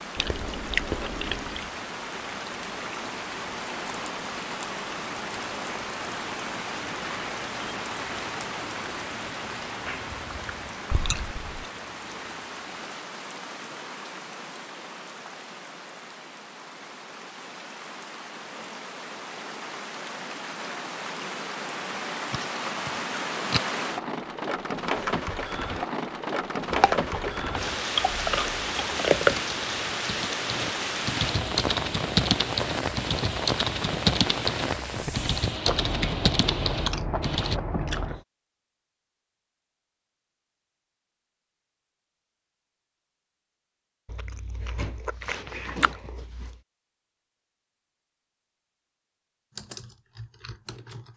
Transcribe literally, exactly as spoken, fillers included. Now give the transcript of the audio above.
(no speech)